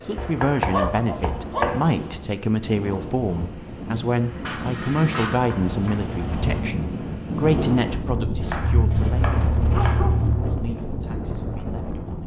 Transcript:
Such reversion and benefit might take a material form, as when, by commercial guidance and military protection, greater net product is secured to labour.